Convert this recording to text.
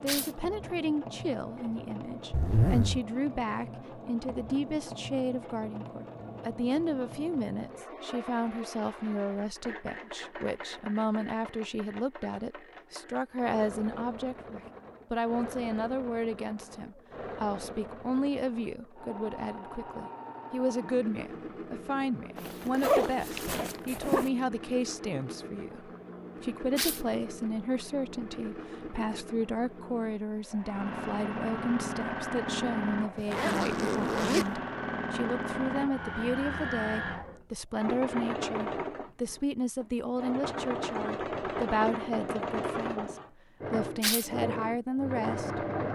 There's a penetrating chill in the image, and she drew back into the deepest shade of Gardencourt. At the end of a few minutes, she found herself near a rustic bench, which, a moment after she had looked at it, struck her as an object. But I won't say another word against him. I'll speak only of you, Goodwood added quickly. He was a good man, a fine man, one of the best. He told me how the case stands for you. She quitted the place, and in her certainty, passed through dark corridors and down a flight of oaken steps that shone in the vague light before her wind. She looked through them at the beauty of the day, the splendor of nature, the sweetness of the old English churchyard, the bowed heads of good friends. Lifting his head higher than the rest,